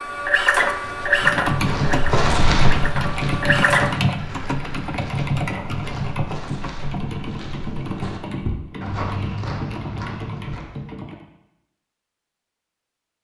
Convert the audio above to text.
(no speech)